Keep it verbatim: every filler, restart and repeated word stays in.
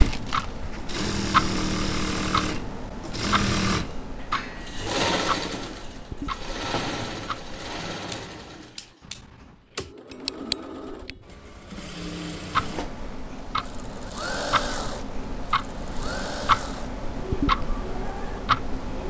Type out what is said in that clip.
(no speech)